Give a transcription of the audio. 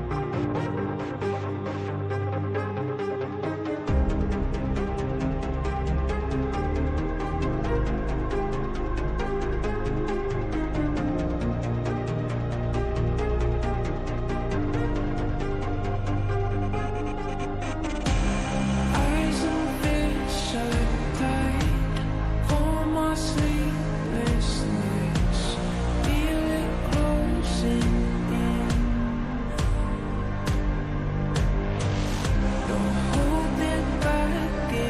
(no speech)